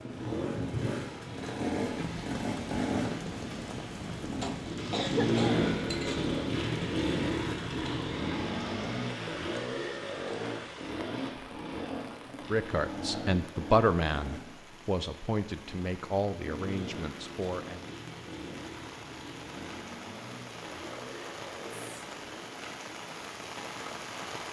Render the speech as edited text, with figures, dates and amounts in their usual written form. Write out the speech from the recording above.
Rickards, and the butterman was appointed to make all the arrangements for it.